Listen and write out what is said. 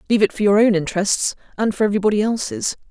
Leave it for your own interests, and for everybody else's.